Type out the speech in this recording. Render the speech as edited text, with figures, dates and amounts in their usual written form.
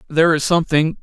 There is something